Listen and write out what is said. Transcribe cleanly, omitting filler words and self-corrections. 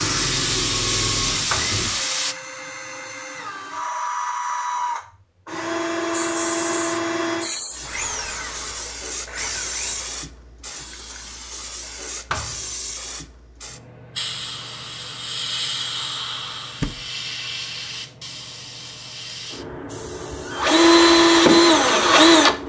(no speech)